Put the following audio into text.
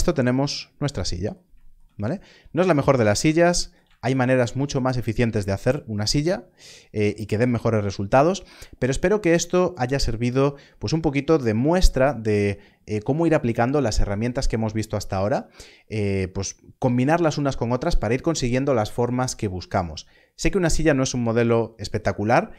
esto tenemos nuestra silla, ¿vale? No es la mejor de las sillas, hay maneras mucho más eficientes de hacer una silla y que den mejores resultados, pero espero que esto haya servido pues un poquito de muestra de cómo ir aplicando las herramientas que hemos visto hasta ahora, pues combinarlas unas con otras para ir consiguiendo las formas que buscamos. Sé que una silla no es un modelo espectacular,